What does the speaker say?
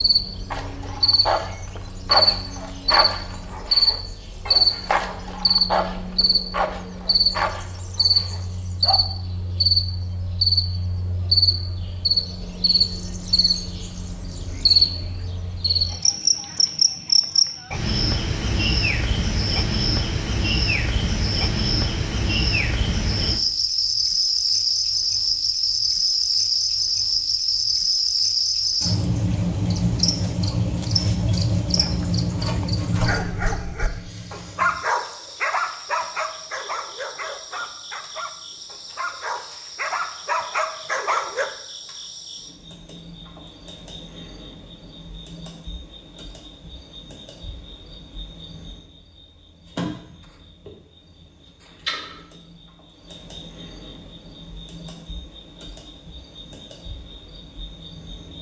(no speech)